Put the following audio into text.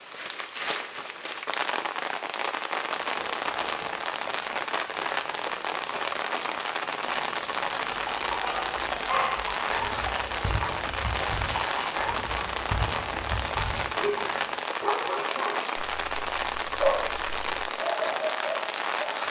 (no speech)